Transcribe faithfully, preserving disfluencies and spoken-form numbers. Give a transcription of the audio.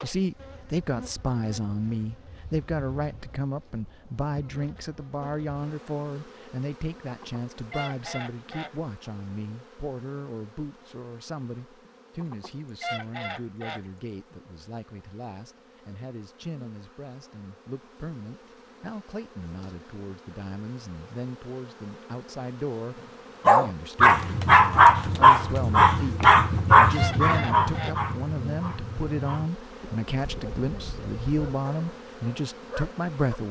You see, they've got spies on me. They've got a right to come up and buy drinks at the bar yonder for'ard, and they take that chance to bribe somebody to keep watch on me, Porter or Boots or somebody. Soon as he was snoring a good regular gait that was likely to last, and had his chin on his breast and looked permanent, Hal Clayton nodded towards the diamonds and then towards the outside door. I understood. I was swell my feet, and just then I took up one of them to put it on, and I catched a glimpse of the heel bottom, and it just took my breath away.